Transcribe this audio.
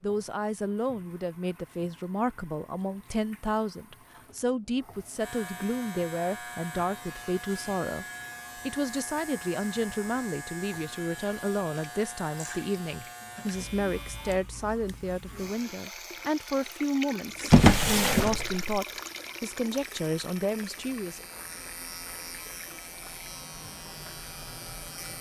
Those eyes alone would have made the face remarkable among 10,000. So deep with settled gloom they were, and dark with fatal sorrow. It was decidedly ungentlemanly to leave you to return alone at this time of the evening. Mrs. Merrick stared silently out of the window, and for a few moments seemed lost in thought, his conjectures on their mysterious